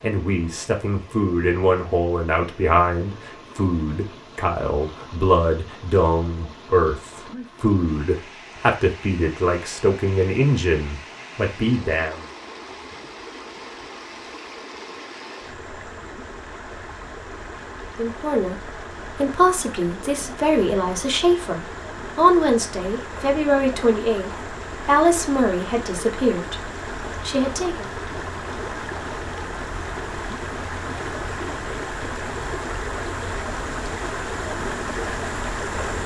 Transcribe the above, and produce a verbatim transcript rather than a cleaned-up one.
And we stuffing food in one hole and out behind. Food, Kyle, blood, dung, earth. Food. Have to feed it like stoking an engine. But be damned. In Horner, and possibly this very Eliza Schaefer. On Wednesday, February twenty-eighth, Alice Murray had disappeared. She had taken